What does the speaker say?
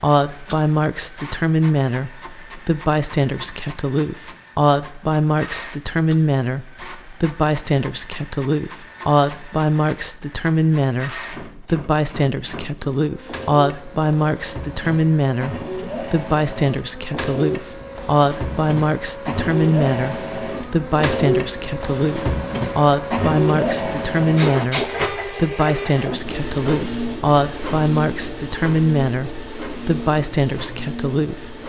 awed by Mark's determined manner. The bystanders kept aloof. Awed by Mark's determined manner. The bystanders kept aloof. Awed by Mark's determined manner. The bystanders kept aloof. Awed by Mark's determined manner. The bystanders kept aloof. Awed by Mark's determined manner. The bystanders kept aloof. Awed by Mark's determined manner. The bystanders kept aloof. Awed by Mark's determined manner. The bystanders kept aloof.